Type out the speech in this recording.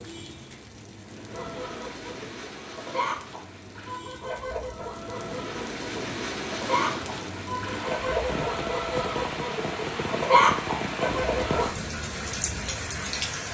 (no speech)